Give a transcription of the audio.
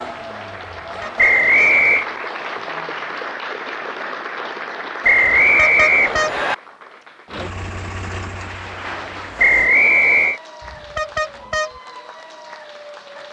(no speech)